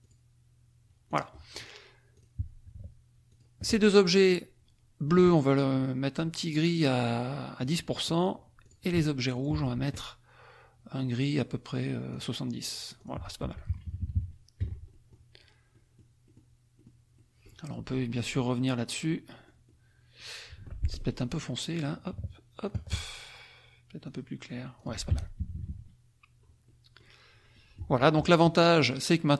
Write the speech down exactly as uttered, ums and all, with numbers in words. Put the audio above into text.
Voilà. Ces deux objets bleus, on va le mettre un petit gris à, à dix pour cent, et les objets rouges, on va mettre un gris à peu près euh, soixante-dix. Voilà, c'est pas mal. Alors on peut bien sûr revenir là-dessus. C'est peut-être un peu foncé là. Hop, hop. Peut-être un peu plus clair. Ouais, c'est pas mal. Voilà, donc l'avantage, c'est que maintenant